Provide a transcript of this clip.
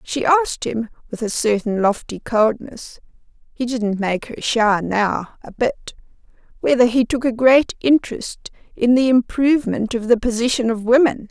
She asked him with a certain lofty coldness. He didn't make her shy now, a bit. Whether he took a great interest in the improvement of the position of women